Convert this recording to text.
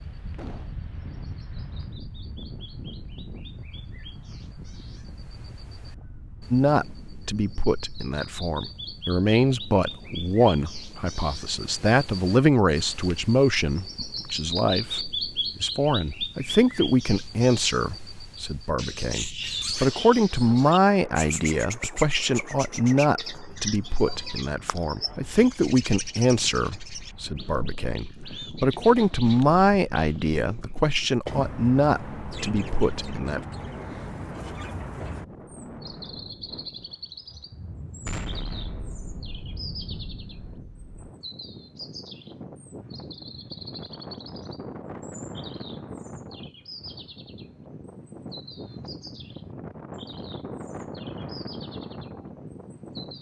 Not to be put in that form. There remains but one hypothesis, that of a living race to which motion, which is life, is foreign. I think that we can answer, said Barbicane, but according to my idea, the question ought not to be put in that form. I think that we can answer, said Barbicane, but according to my idea, the question ought not to be put in that form.